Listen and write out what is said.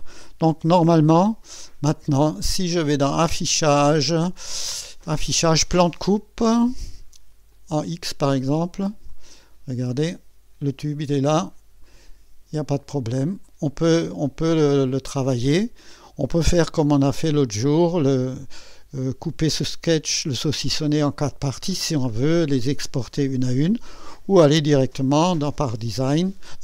Donc normalement, maintenant, si je vais dans affichage, plan de coupe, en X par exemple, regardez, le tube il est là, il n'y a pas de problème. On peut le travailler. On peut faire comme on a fait l'autre jour, couper ce sketch, le saucissonner en 4 parties si on veut les exporter une à une, ou aller directement dans par design,